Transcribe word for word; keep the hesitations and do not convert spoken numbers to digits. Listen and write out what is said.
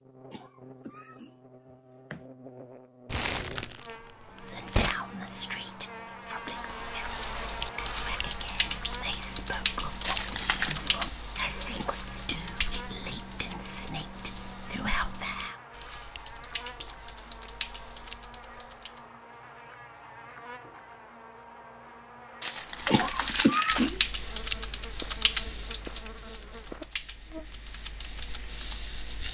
And down the street from Limpstreet and back again, they spoke of what came from, as secrets do. It leaked and snaked throughout the house.